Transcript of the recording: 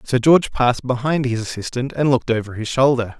So George passed behind his assistant and looked over his shoulder.